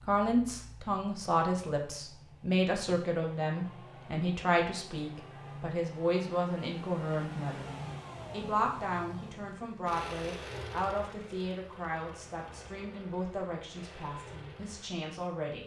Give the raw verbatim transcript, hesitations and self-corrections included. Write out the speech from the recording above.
Colin's tongue sought his lips, made a circuit of them, and he tried to speak, but his voice was an incoherent mutter. A block down, he turned from Broadway, out of the theater crowds that streamed in both directions past him. His chance already.